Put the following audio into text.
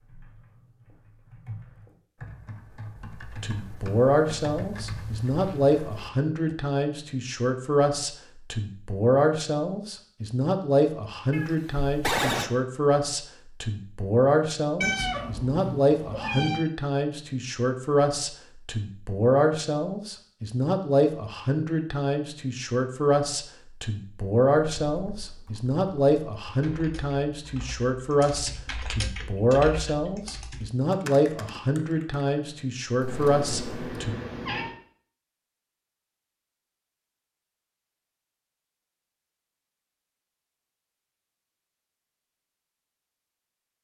to bore ourselves? Is not life 100 times too short for us to bore ourselves? Is not life 100 times too short for us to bore ourselves? Is not life 100 times too short for us to bore ourselves? Is not life 100 times too short for us to bore ourselves? Is not life 100 times too short for us to bore ourselves? Is not life 100 times too short for us to